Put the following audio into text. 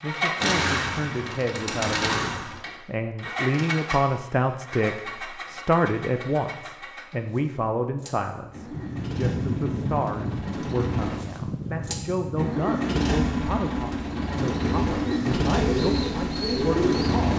Mr. Francis turned his head without a word, and, leaning upon a stout stick, started at once, and we followed in silence, just as the stars were coming out. Master Joe, no guns, no powder pots, no power, no fire, no fight, or